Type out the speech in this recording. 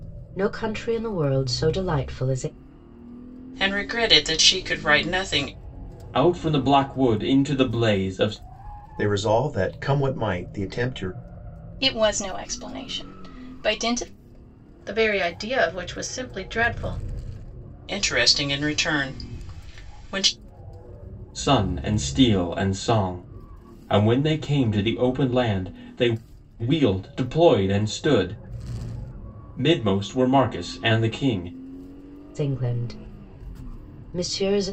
No country in the world so delightful as it, and regretted that she could write nothing. Out from the black wood into the blaze of... They resolved that, come what might, the attempt to... It was no explanation. By dint of... the very idea of which was simply dreadful. Interesting in return. When sun and steel and song. And when they came to the open land, they wheeled, deployed, and stood. Midmost were Marcus and the king. England. Messieurs